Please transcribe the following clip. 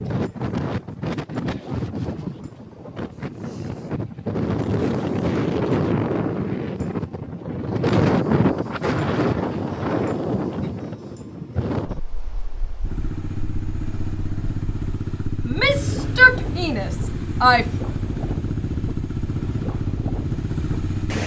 Mr. Penis,